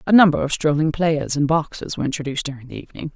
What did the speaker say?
A number of strolling players and boxers were introduced during the evening.